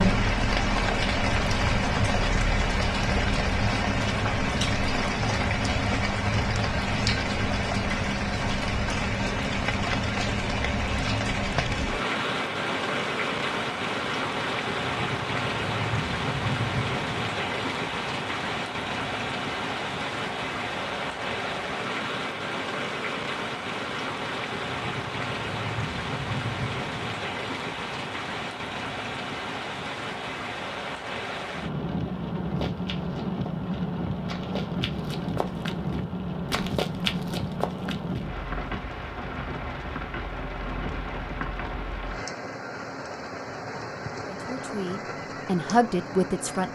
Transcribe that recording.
And hugged it with its front